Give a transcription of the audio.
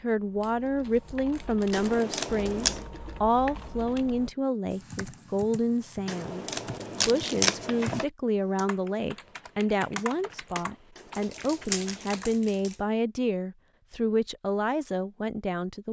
heard water rippling from a number of springs, all flowing into a lake with golden sand. Bushes grew thickly around the lake, and at one spot an opening had been made by a deer, through which Eliza went down to the